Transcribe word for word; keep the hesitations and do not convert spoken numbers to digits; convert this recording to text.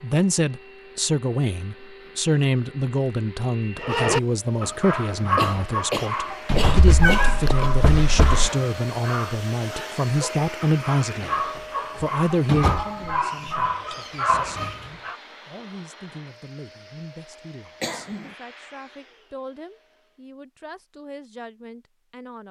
Then said Sir Gawain, surnamed the Golden-Tongued because he was the most courteous knight in Arthur's court, "It is not fitting that any should disturb an honourable knight from his thought unadvisedly, for either he is pondering some thought that he is sustained, or he is thinking of the lady whom best he loves." Such traffic told him he would trust to his judgment and honour.